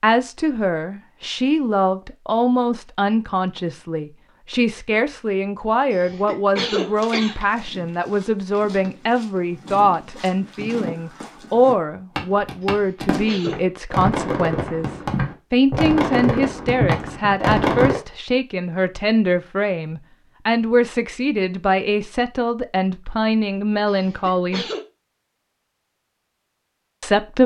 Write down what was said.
As to her, she loved almost unconsciously. She scarcely inquired what was the growing passion that was absorbing every thought and feeling, or what were to be its consequences. Faintings and hysterics had at first shaken her tender frame, and were succeeded by a settled and pining melancholy.